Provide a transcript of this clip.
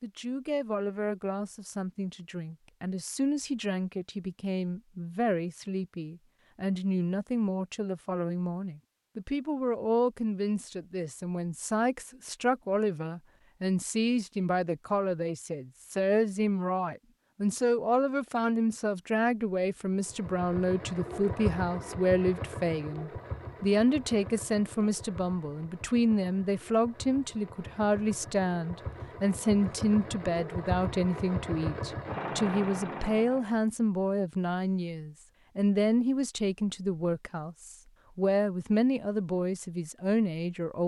The Jew gave Oliver a glass of something to drink, and as soon as he drank it, he became very sleepy and knew nothing more till the following morning. The people were all convinced at this, and when Sikes struck Oliver and seized him by the collar, they said, "Serves him right." And so Oliver found himself dragged away from Mr. Brownlow to the filthy house where lived Fagin. The undertaker sent for Mr. Bumble, and between them they flogged him till he could hardly stand, and sent him to bed without anything to eat, till he was a pale, handsome boy of 9 years, and then he was taken to the workhouse, where, with many other boys of his own age or